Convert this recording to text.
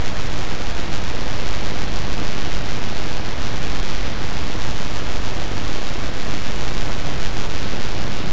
(no speech)